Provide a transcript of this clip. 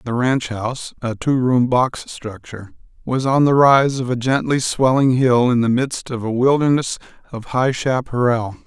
The ranch house, a 2-room box structure, was on the rise of a gently swelling hill in the midst of a wilderness of high chaparral.